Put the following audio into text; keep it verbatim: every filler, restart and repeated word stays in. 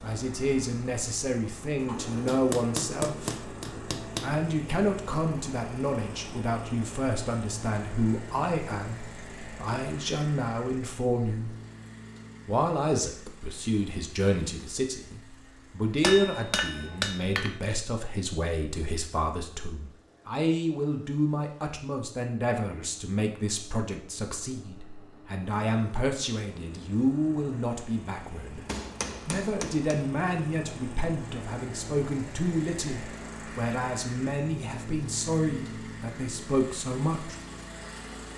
as it is a necessary thing to know oneself, and you cannot come to that knowledge without you first understand who I am. I shall now inform you. While Isaac pursued his journey to the city, Buddir ad-Din made the best of his way to his father's tomb. I will do my utmost endeavors to make this project succeed, and I am persuaded you will not be backward. Never did any man yet repent of having spoken too little, whereas many have been sorry that they spoke so much.